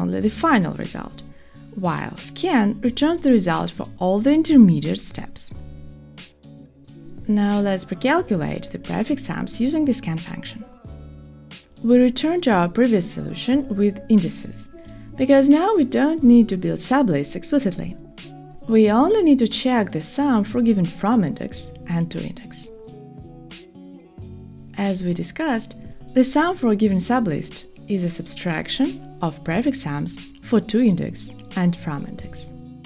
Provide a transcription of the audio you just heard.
only the final result, while scan returns the result for all the intermediate steps. Now let's recalculate the prefix sums using the scan function. We return to our previous solution with indices, because now we don't need to build sublists explicitly. We only need to check the sum for given from index and to index. As we discussed, the sum for a given sublist is a subtraction of prefix sums for to index and from index.